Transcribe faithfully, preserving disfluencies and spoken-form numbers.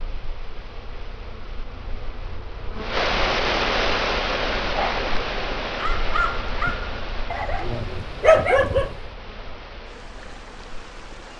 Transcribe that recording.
(no speech)